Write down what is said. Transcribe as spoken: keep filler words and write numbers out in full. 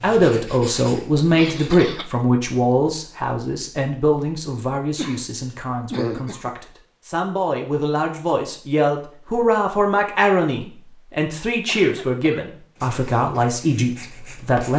Out of it also was made the brick from which walls, houses and buildings of various uses and kinds were constructed. Some boy with a large voice yelled, "Hurrah for macaroni!" and three cheers were given. Africa lies Egypt, that